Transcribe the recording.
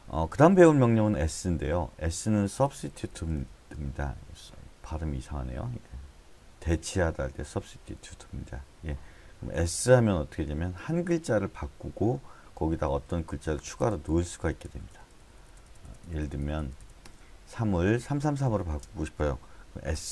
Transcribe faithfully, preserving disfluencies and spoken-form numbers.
어, 그 다음 배운 명령은 s인데요. s는 substitute입니다. 발음이 이상하네요. 대치하다 할 때 substitute입니다. 예. 그럼 s 하면 어떻게 되면 한 글자를 바꾸고 거기다 어떤 글자를 추가로 넣을 수가 있게 됩니다. 예를 들면 삼을 삼삼삼으로 바꾸고 싶어요. s